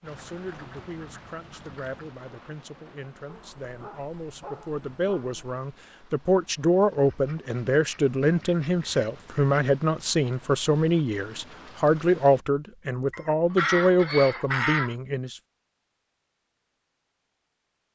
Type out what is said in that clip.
No sooner did the wheels crunch the gravel by the principal entrance than, almost before the bell was rung, the porch door opened, and there stood Linton himself, whom I had not seen for so many years, hardly altered, and with all the joy of welcome beaming in his face.